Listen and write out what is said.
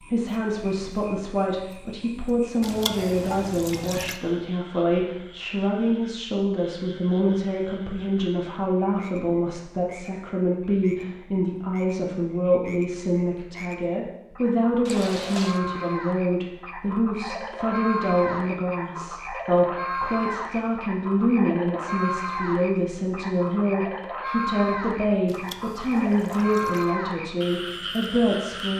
His hands were spotless white, but he poured some water in a basin and washed them carefully, shrugging his shoulders with a momentary comprehension of how laughable must that sacrament be in the eyes of a worldly Sim MacTaggart. Without a word he mounted on the road, the hoofs thudding dull on the grass, though quite dark and looming in its mist below the Sentinel Hill. He turned the bay, the town revealed a light or two, a bird swirled